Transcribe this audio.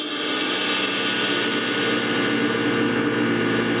(no speech)